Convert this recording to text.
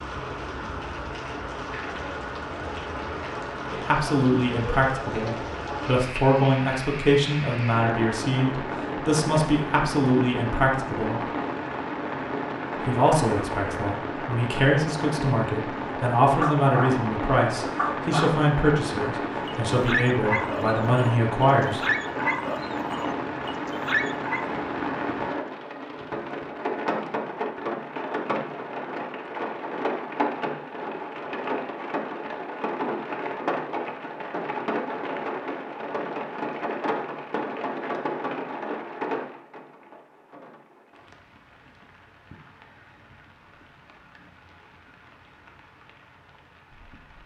Absolutely impracticable, but if foregoing explication of the matter be received, this must be absolutely impracticable. He also expects that, when he carries his goods to market, and offers them at a reasonable price, he shall find purchasers, and shall be able, by the money he acquires,